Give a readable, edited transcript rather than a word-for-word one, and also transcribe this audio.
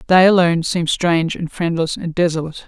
They alone seem strange and friendless and desolate.